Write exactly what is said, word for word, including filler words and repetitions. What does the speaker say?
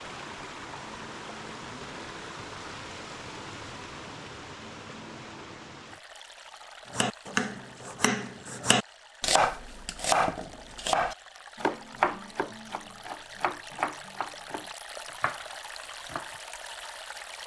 (no speech)